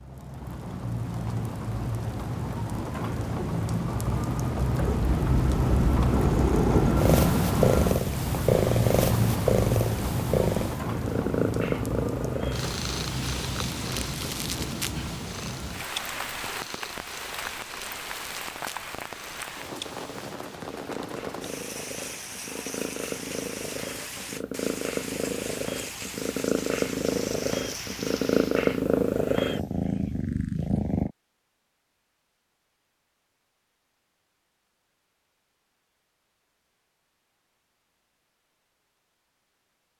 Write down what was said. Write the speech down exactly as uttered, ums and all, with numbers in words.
(no speech)